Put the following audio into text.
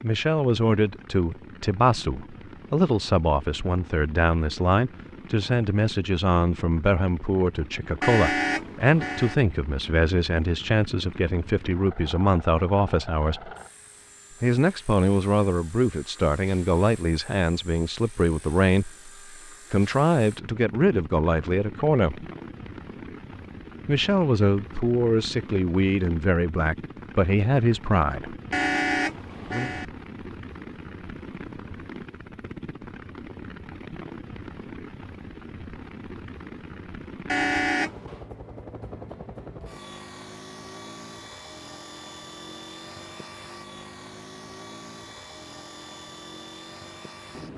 Michelle was ordered to Tibasu, a little sub-office 1/3 down this line, to send messages on from Berhampur to Chikakola, and to think of Miss Vezes and his chances of getting 50 rupees a month out of office hours. His next pony was rather a brute at starting, and Golightly's hands, being slippery with the rain, contrived to get rid of Golightly at a corner. Michelle was a poor, sickly weed and very black, but he had his pride.